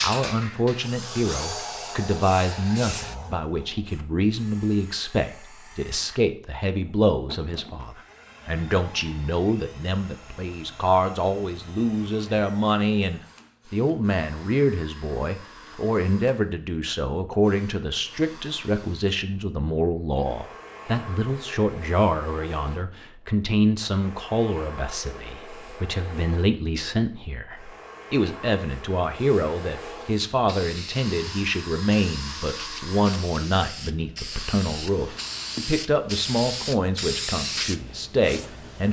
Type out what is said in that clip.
our unfortunate hero could devise nothing by which he could reasonably expect to escape the heavy blows of his father. "And don't you know that them that plays cards always loses their money, and—" The old man reared his boy, or endeavored to do so, according to the strictest requisitions of the moral law. That little short jar over yonder contained some cholera bacilli, which have been lately sent here. It was evident to our hero that his father intended he should remain but one more night beneath the paternal roof. He picked up the small coins which constituted the stay, and